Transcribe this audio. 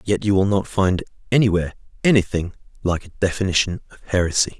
Yet you will not find anywhere anything like a definition of heresy.